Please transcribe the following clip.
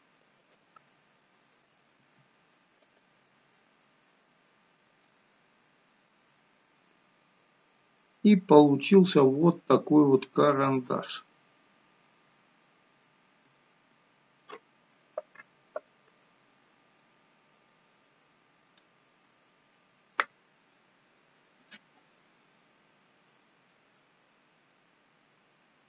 И получился вот такой вот карандаш.